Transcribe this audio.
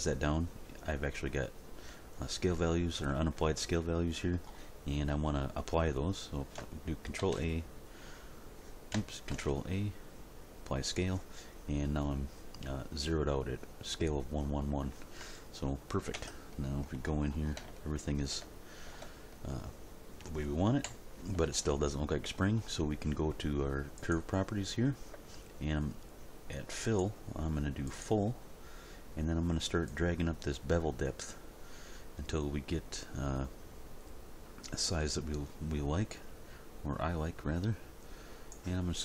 that down, I've actually got scale values or unapplied scale values here, and I want to apply those. So do Control A, Control A, apply scale, and now I'm zeroed out at a scale of 111. So perfect. Now if we go in here, everything is the way we want it, but it still doesn't look like spring. So we can go to our curve properties here, and at fill I'm going to do full, and then I'm going to start dragging up this bevel depth until we get a size that we like, or I like rather, and I'm going to